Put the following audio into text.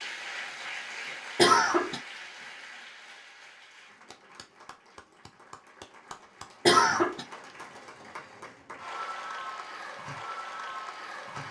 (no speech)